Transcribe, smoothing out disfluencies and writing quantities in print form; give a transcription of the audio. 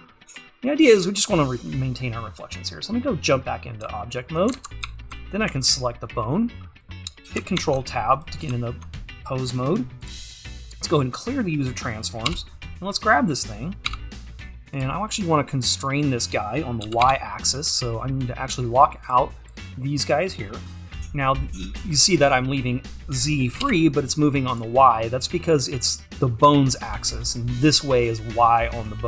The idea is we just want to maintain our reflections here. So let me go jump back into object mode. Then I can select the bone, hit Control-Tab to get in the pose mode. Let's go ahead and clear the user transforms. And let's grab this thing. And I actually want to constrain this guy on the Y-axis, so I need to actually lock out these guys here. Now, you see that I'm leaving Z free, but it's moving on the Y. That's because it's the bone's axis, and this way is Y on the bone.